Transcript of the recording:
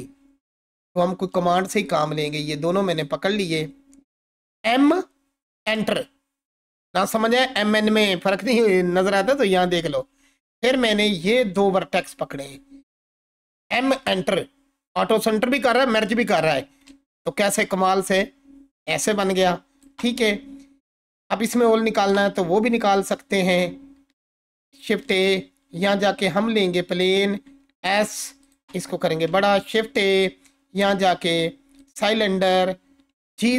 तो हम कोई कमांड से ही काम लेंगे। ये दोनों मैंने पकड़ लिए। M एंटर ना समझ आए, MN में फर्क नहीं नजर आता तो यहाँ देख लो। फिर मैंने ये 2 वर्टेक्स पकड़े, M एंटर, ऑटो सेंटर भी कर रहा है, मर्ज भी कर रहा है। तो कैसे कमाल से ऐसे बन गया, ठीक है। अब इसमें ऑल निकालना है तो वो भी निकाल सकते हैं। शिफ्ट A, यहाँ जाके हम लेंगे प्लेन S, इसको करेंगे बड़ा, शिफ्ट A, यहाँ जाके साइलेंडर